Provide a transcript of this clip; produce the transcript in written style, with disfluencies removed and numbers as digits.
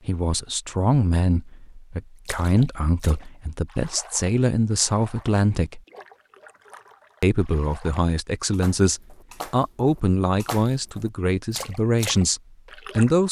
He was a strong man, a kind uncle, and the best sailor in the South Atlantic. Capable of the highest excellences, are open likewise to the greatest aberrations, and those